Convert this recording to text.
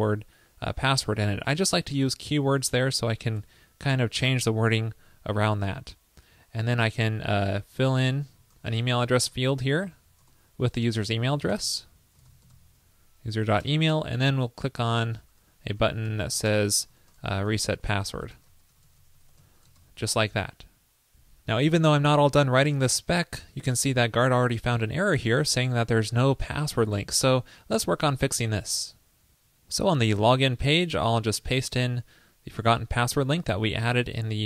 password in it. I just like to use keywords there so I can kind of change the wording around that. And then I can fill in an email address field here with the user's email address, user.email, and then we'll click on a button that says reset password, just like that. Now, even though I'm not all done writing this spec, you can see that Guard already found an error here saying that there's no password link. So let's work on fixing this. So on the login page, I'll just paste in the forgotten password link that we added in the